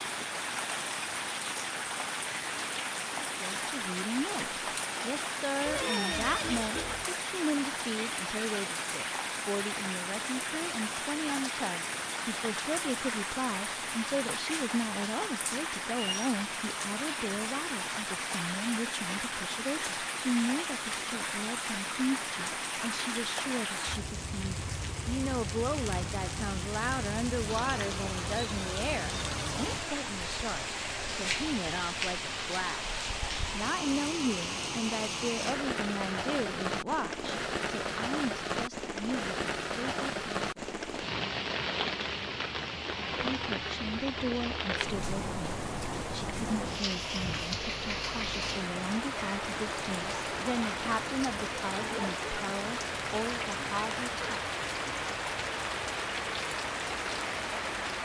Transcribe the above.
to read a note. Yes, sir, and that meant 15 minutes fees until registered, 40 in the wrecking crew and 20 on the tug. Before Sylvia could reply and say that she was not at all afraid to go alone, the outer door rattled as if someone were trying to push it open. She knew that the street led from King Street, and she was sure that she could find it. You know, a blow like that sounds louder underwater than it does in the air. Ain't fighting a shark, so he went off like a flash. Not known here, and I fear everything I do is watch, so I must just use it as safely as Rupert chained the door and stood looking. She couldn't hear someone and tiptoed cautiously along the sides of the stairs. Then the captain of the tug in his peril or the harbor touch.